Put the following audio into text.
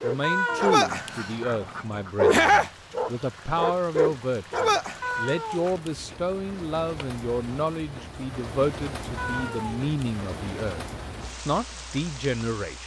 Remain true to the earth, my brethren, with the power of your virtue. Let your bestowing love and your knowledge be devoted to be the meaning of the earth, not degeneration.